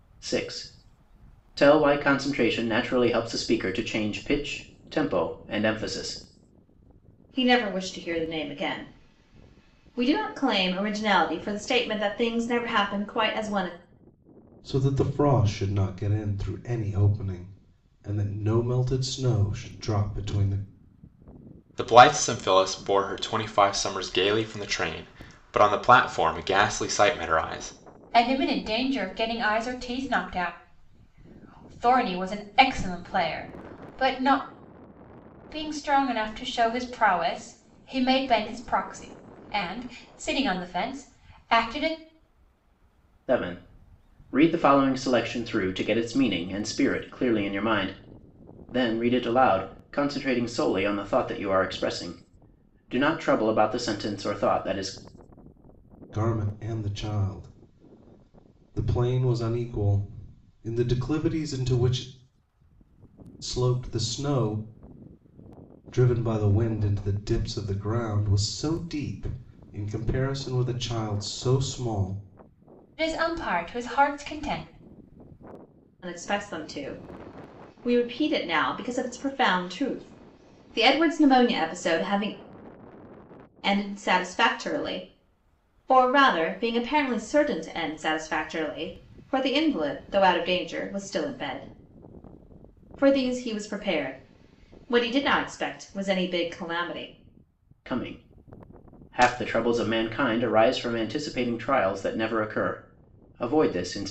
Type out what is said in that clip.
6. Tell why concentration naturally helps the speaker to change pitch, tempo, and emphasis. He never wished to hear the name again. We do not claim originality for the statement that things never happen quite as one. So that the frost should not get in through any opening, and that no melted snow should drop between the... The blithesome Phyllis bore her 25 summers gaily from the train, but on the platform a ghastly sight met her eyes. And imminent danger of getting eyes or teeth knocked out. Thorny was an excellent player, but not being strong enough to show his prowess, he made Ben his proxy, and, sitting on the fence, acted it. 7. Read the following selection through to get its meaning and spirit clearly in your mind. Then read it aloud, concentrating solely on the thought that you are expressing. Do not trouble about the sentence or thought that is... Garment and the child. The plain was unequal. In the declivities into which it sloped, the snow, driven by the wind into the dips of the ground, was so deep, in comparison with a child so small. It is umpire to his heart's content. And expects them to. We repeat it now because of its profound truth. The Edwards pneumonia episode having ended satisfactorily, or rather, being apparently certain to end satisfactorily, for the invalid, though out of danger, was still in bed. For these he was prepared. What he did not expect was any big calamity coming. Half the troubles of mankind arise from anticipating trials that never occur. Avoid this instead.